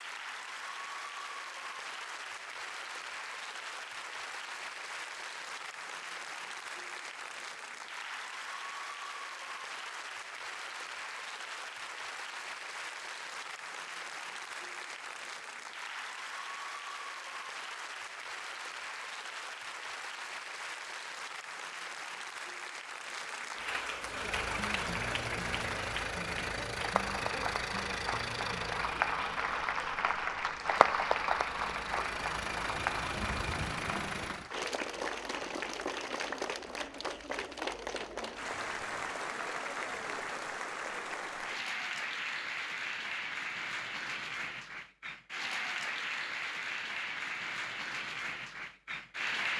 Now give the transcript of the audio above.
(no speech)